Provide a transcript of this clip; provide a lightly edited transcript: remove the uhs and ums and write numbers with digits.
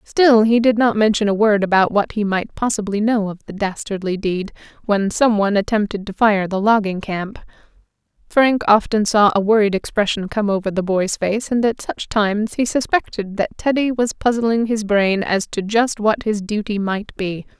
Still, he did not mention a word about what he might possibly know of the dastardly deed when someone attempted to fire the logging camp. Frank often saw a worried expression come over the boy's face, and at such times he suspected that Teddy was puzzling his brain as to just what his duty might be.